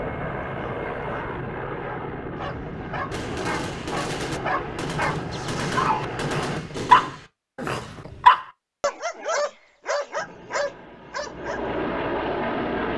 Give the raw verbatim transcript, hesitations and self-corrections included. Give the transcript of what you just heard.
(no speech)